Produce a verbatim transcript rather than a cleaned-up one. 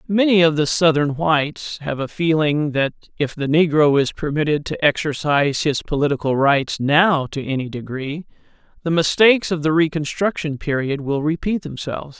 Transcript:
Many of the Southern whites have a feeling that if the Negro is permitted to exercise his political rights now to any degree, the mistakes of the Reconstruction period will repeat themselves.